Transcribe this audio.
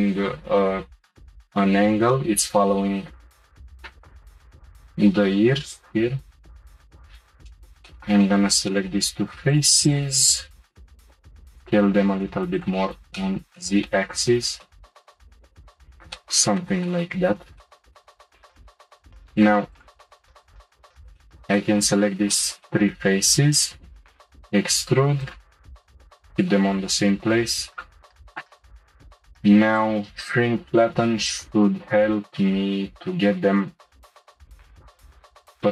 an angle, it's following the ears here. I'm gonna select these two faces, scale them a little bit more on the axis, something like that. Now I can select these three faces, extrude, keep them on the same place. Now shrink flatten should help me to get them